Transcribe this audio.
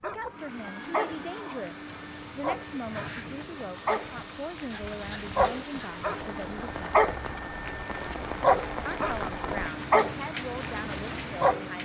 Look out for him. He may be dangerous. The next moment, he threw the rope and caught poor Zingle around his arms and body so that he was helpless. Arn fell on the ground, and his head rolled down a little hill behind